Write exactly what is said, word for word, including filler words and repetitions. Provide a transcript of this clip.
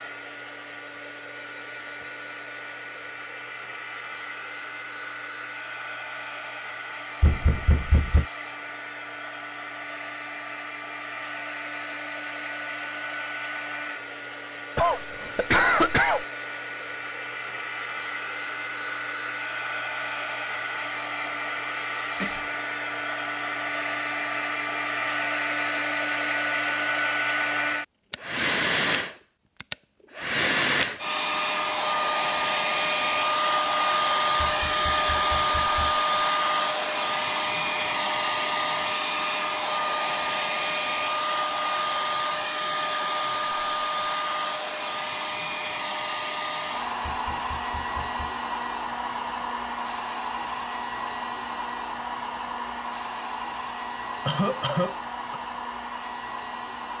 (no speech)